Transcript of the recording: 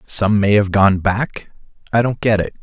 Some may have gone back. I don't get it.